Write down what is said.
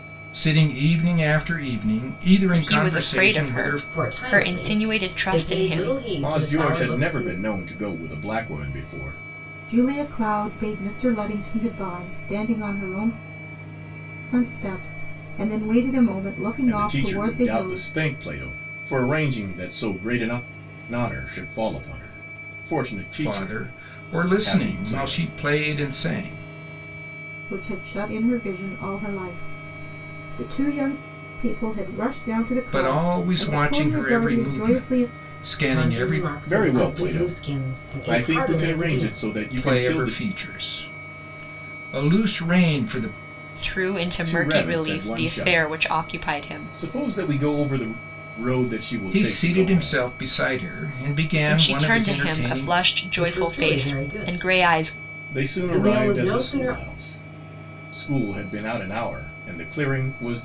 sitting evening after evening, either in conversation with her insinuated trust in him. Boss George had never been known to go with a black woman before. Julia Cloud bade Mr. Luddington goodbye, standing on her own front steps, and then waited a moment, looking off toward the hills. And the teacher would doubtless thank Plato for arranging that so great an honor should fall upon her. Fortunate teacher. Father, or listening while she played and sang, which had shut in her vision all her life. The two young people had rushed down to the car, but always watching her every movement, scanning every... Very well, Plato. I think we can arrange it so that you play can kill the features. A loose rein for the... Threw into murky relief the affair which occupied him. Suppose that we go over the road that she will take. He seated himself beside her and began one of his entertaining... She turned to him, a flushed, joyful face and gray eyes. They soon arrived at the schoolhouse. School had been out an hour, and the clearing was